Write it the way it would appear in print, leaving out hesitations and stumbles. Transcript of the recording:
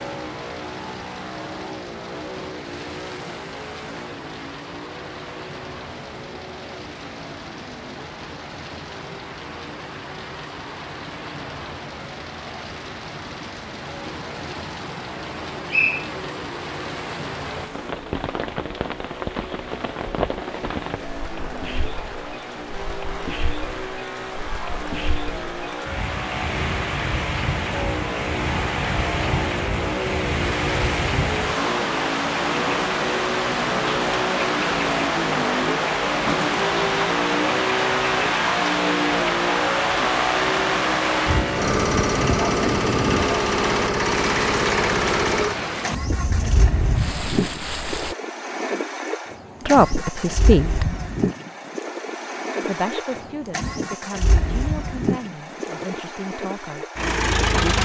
Drop at his feet. The bashful student becomes a genial companion and interesting talker.